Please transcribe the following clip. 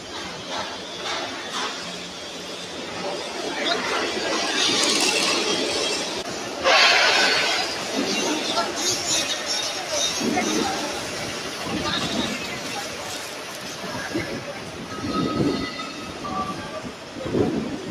(no speech)